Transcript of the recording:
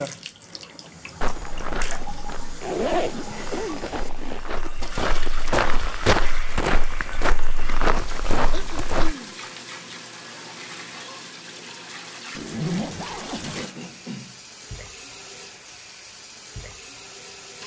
(no speech)